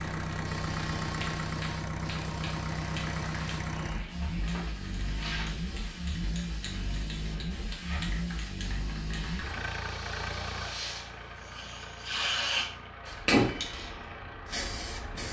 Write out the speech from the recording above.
(no speech)